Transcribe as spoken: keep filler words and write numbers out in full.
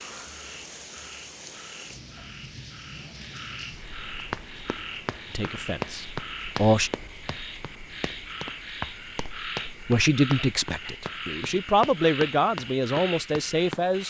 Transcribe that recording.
Take offense. Or she... Well, she didn't expect it. She probably regards me as almost as safe as